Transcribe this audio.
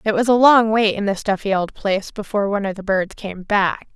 It was a long wait in the stuffy old place before one of the birds came back.